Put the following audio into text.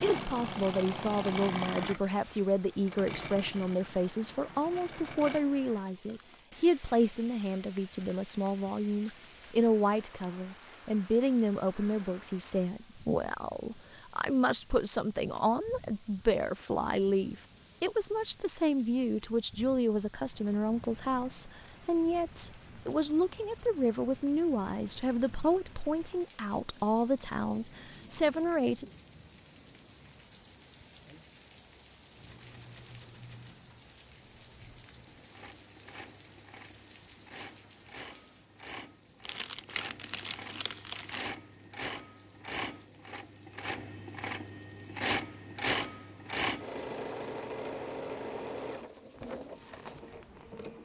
It is possible that he saw the little nudge, or perhaps he read the eager expression on their faces, for almost before they realized it, he had placed in the hand of each of them a small volume in a white cover, and bidding them open their books, he said, "Well, I must put something on that bare fly leaf." It was much the same view to which Julia was accustomed in her uncle's house, and yet it was looking at the river with new eyes to have the poet pointing out all the towns, 7 or 8,